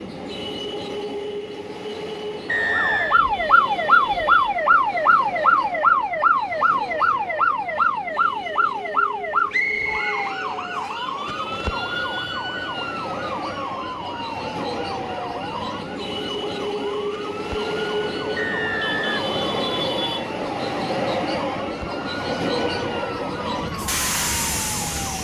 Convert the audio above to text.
(no speech)